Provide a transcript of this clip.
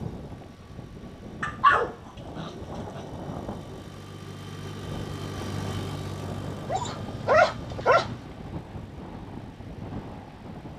(no speech)